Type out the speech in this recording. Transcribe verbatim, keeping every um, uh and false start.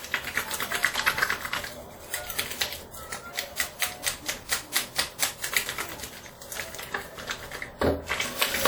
(no speech)